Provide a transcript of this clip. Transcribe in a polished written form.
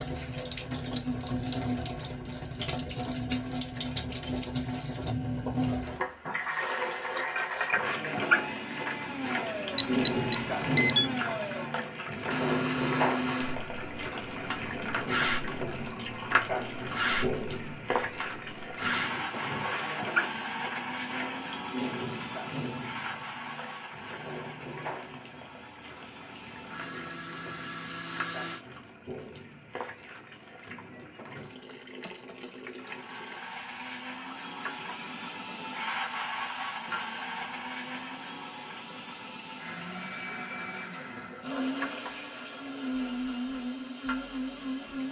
(no speech)